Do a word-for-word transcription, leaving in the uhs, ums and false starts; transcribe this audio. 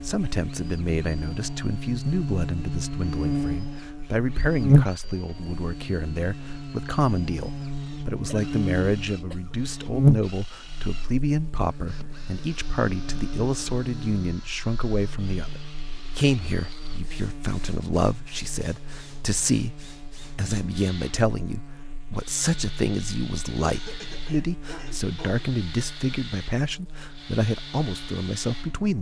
Some attempts have been made, I noticed, to infuse new blood into this dwindling frame by repairing the costly old woodwork here and there with common deal, but it was like the marriage of a reduced old noble to a plebeian pauper, and each party to the ill-assorted union shrunk away from the other. "Came here, you pure fountain of love," she said, "to see, as I began by telling you, what such a thing as you was like, Niddy, so darkened and disfigured by passion that I had almost thrown myself between them.